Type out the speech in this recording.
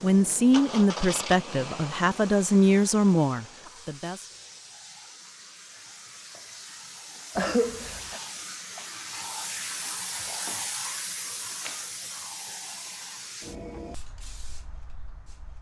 When seen in the perspective of half a dozen years or more, the best...